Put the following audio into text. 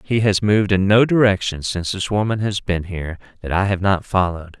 He has moved in no direction since this woman has been here that I have not followed.